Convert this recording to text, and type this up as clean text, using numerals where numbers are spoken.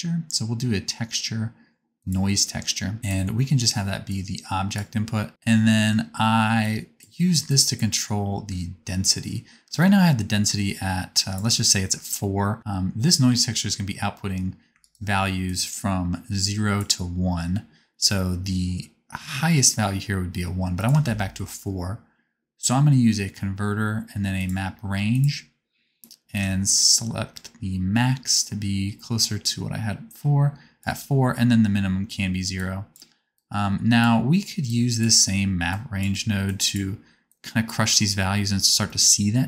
texture. So we'll do a texture, noise texture, and we can just have that be the object input. And then I use this to control the density. So right now I have the density at, let's just say it's at 4. This noise texture is going to be outputting values from 0 to 1. So the highest value here would be a 1, but I want that back to a 4. So I'm going to use a converter and then a map range and select the max to be closer to what I had at 4, and then the minimum can be 0. Now we could use this same map range node to kind of crush these values and start to see that